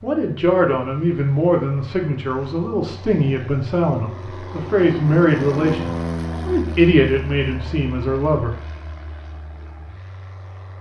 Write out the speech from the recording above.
What had jarred on him even more than the signature was a little sting he had been selling him. The phrase married relation. What an idiot it made him seem as her lover.